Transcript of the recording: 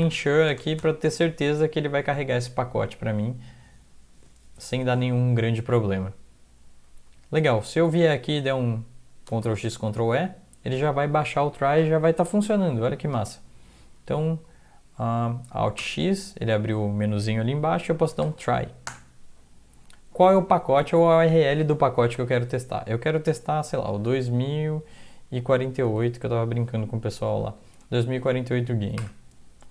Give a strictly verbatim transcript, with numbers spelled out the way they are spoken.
ensure aqui para ter certeza que ele vai carregar esse pacote para mim sem dar nenhum grande problema. Legal, se eu vier aqui e der um control X, control E, ele já vai baixar o try e já vai estar tá funcionando, olha que massa. Então, uh, alt X, ele abriu o menuzinho ali embaixo, eu posso dar um try. Qual é o pacote ou a U R L do pacote que eu quero testar? Eu quero testar, sei lá, o dois mil e quarenta e oito, que eu estava brincando com o pessoal lá. dois mil e quarenta e oito game.